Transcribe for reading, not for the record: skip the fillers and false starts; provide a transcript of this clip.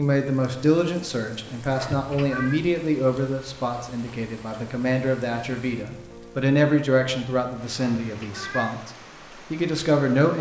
He made the most diligent search and passed not only immediately over the spots indicated by the commander of the Atravita, but in every direction throughout the vicinity of these spots. He could discover no